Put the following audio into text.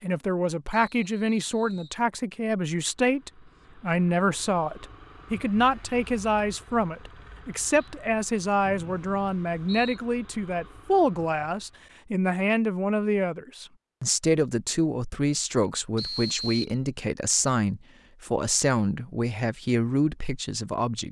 And if there was a package of any sort in the taxicab, as you state, I never saw it. He could not take his eyes from it, except as his eyes were drawn magnetically to that full glass in the hand of one of the others. Instead of the 2 or 3 strokes with which we indicate a sign for a sound, we have here rude pictures of objects.